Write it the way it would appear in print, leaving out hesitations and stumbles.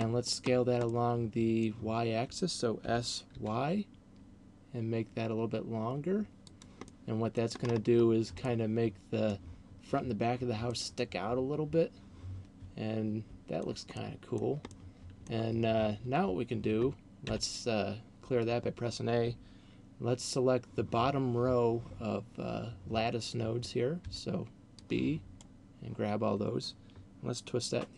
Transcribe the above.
And let's scale that along the y-axis, so SY, and make that a little bit longer. And what that's going to do is kind of make the front and the back of the house stick out a little bit. And that looks kind of cool. And now what we can do, let's clear that by pressing A. Let's select the bottom row of lattice nodes here, so B, and grab all those. Let's twist that